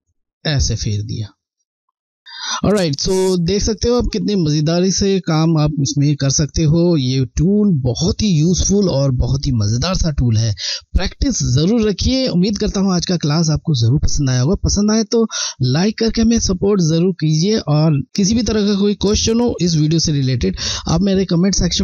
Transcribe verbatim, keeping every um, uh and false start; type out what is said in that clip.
ऐसे फेर दिया। ऑलराइट, सो देख सकते हो आप कितनी मज़ेदारी से काम आप इसमें कर सकते हो। ये टूल बहुत ही यूज़फुल और बहुत ही मज़ेदार सा टूल है, प्रैक्टिस ज़रूर रखिए। उम्मीद करता हूँ आज का क्लास आपको ज़रूर पसंद आया होगा। पसंद आए तो लाइक करके हमें सपोर्ट ज़रूर कीजिए, और किसी भी तरह का कोई क्वेश्चन हो इस वीडियो से रिलेटेड आप मेरे कमेंट सेक्शन